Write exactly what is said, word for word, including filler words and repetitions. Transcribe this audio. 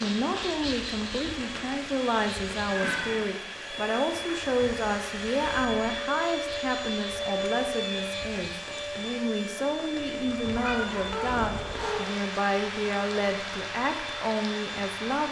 He not only completely tranquilizes our spirit, but also shows us where our highest happiness or blessedness is, namely solely in the knowledge of God, whereby we are led to act only as love